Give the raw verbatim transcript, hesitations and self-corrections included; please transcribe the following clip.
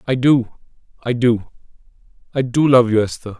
I do. I do. I do love you, Esther.